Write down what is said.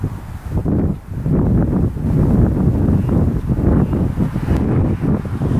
(no speech)